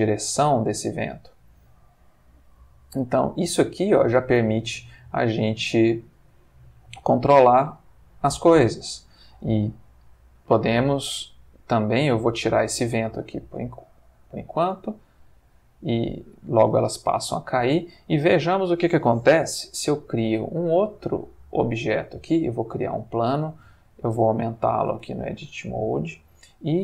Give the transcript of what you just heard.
direção desse vento. Então, isso aqui já permite a gente controlar as coisas. E podemos também, eu vou tirar esse vento aqui por enquanto, e logo elas passam a cair. E vejamos o que acontece se eu crio um outro objeto aqui. Eu vou criar um plano, eu vou aumentá-lo aqui no Edit Mode, e